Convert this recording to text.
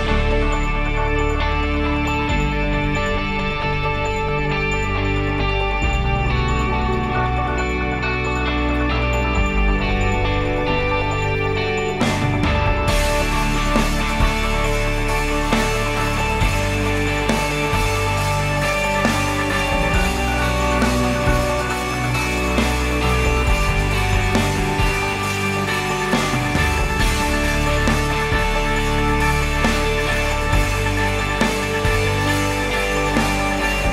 (no speech)